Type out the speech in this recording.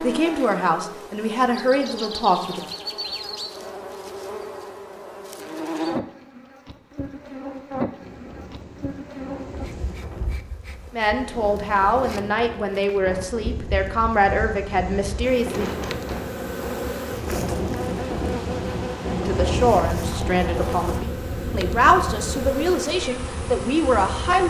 They came to our house, and we had a hurried little talk with them. Men told how, in the night when they were asleep, their comrade Ervik had mysteriously to the shore and stranded upon the beach. They roused us to the realization that we were a highly